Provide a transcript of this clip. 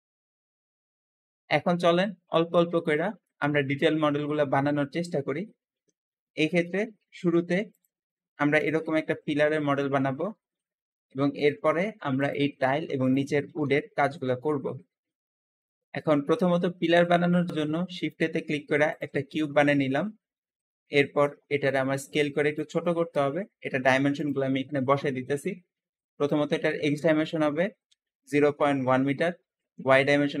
এখন চলেন অল্প অল্প করে আমরা ডিটেইল মডেলগুলো বানানোর চেষ্টা করি। এই ক্ষেত্রে শুরুতে আমরা এরকম একটা পিলারের মডেল বানাবো এবং এরপরে আমরা এই টাইল এবং নিচের উডের কাজগুলো করব। এখন প্রথমত পিলার বানানোর জন্য শিফটেতে ক্লিক করে একটা কিউব বানিয়ে নিলাম। এরপর এটার আমার স্কেল করে একটু ছোট করতে হবে। এটা ডাইমেনশনগুলো আমি এখানে বসাই দিতেছি। প্রথমত এটার এক্স ডাইমেনশন হবে 0.1 মিটার, ওয়াই ডাইমেনশন